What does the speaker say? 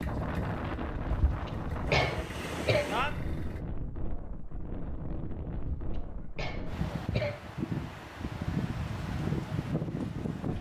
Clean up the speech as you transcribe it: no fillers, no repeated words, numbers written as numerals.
Lan!